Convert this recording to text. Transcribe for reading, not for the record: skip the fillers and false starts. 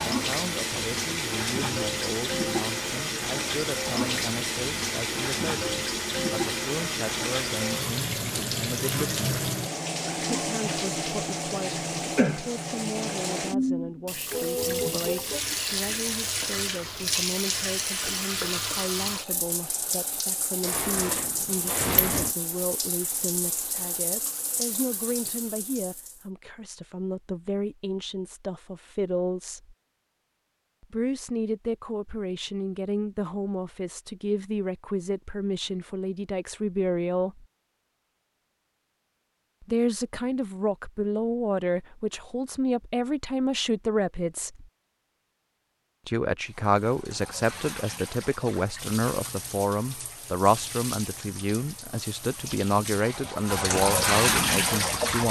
Sound of little reunion of old announcements as good as coming anecdotes as in the surgery, but the fluent chatterer Benson became a good listener. His hand was a pot of white. He poured some water in a basin and washed Benson away, dragging his shoulders with a momentary comprehension of how laughable must that sacrament be in the sight of the worldly Sim MacTaggart. There's no green timber here. I'm cursed if I'm not the very ancient stuff of fiddles. Bruce needed their cooperation in getting the Home Office to give the requisite permission for Lady Dyke's reburial. There's a kind of rock below water which holds me up every time I shoot the rapids. Jew at Chicago is accepted as the typical Westerner of the Forum, the Rostrum and the Tribune, as he stood to be inaugurated under the War Cloud in 1861.